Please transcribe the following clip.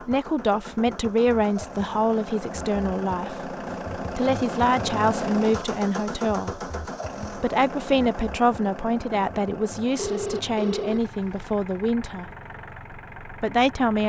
Nekhludoff meant to rearrange the whole of his external life, to let his large house and move to an hotel. But Agrafena Petrovna pointed out that it was useless to change anything before the winter. "But they tell me